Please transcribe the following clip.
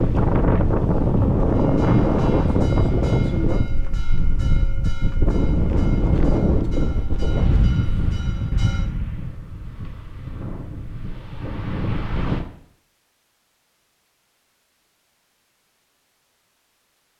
(no speech)